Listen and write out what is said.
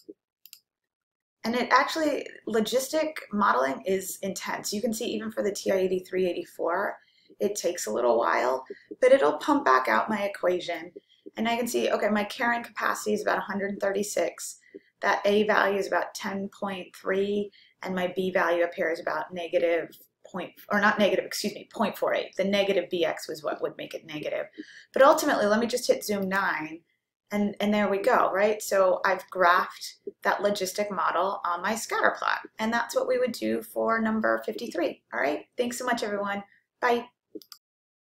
And it actually, logistic modeling is intense. You can see even for the TI-8384, it takes a little while, but it'll pump back out my equation. And I can see, okay, my carrying capacity is about 136. That A value is about 10.3, and my B value up here is about negative point, or not negative, excuse me, 0.48. The negative BX was what would make it negative. But ultimately, let me just hit zoom 9, and there we go, right? So I've graphed that logistic model on my scatter plot, and that's what we would do for number 53. All right, thanks so much, everyone. Bye.